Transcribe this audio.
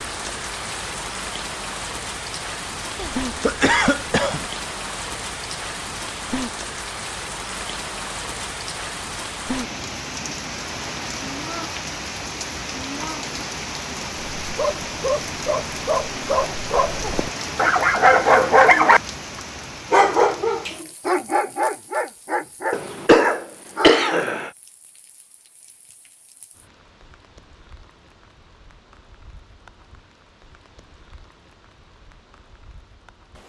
(no speech)